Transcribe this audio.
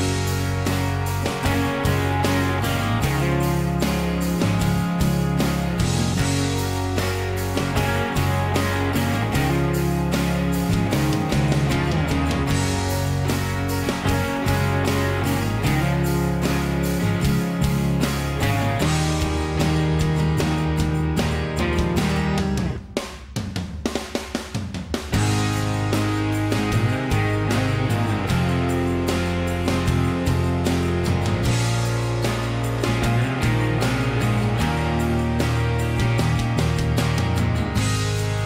(no speech)